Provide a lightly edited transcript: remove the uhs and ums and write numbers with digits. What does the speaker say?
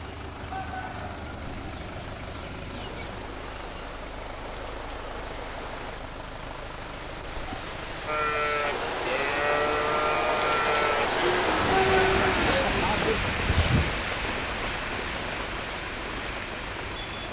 (no speech)